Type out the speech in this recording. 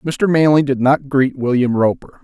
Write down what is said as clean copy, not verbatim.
Mr. Manley did not greet William Roper.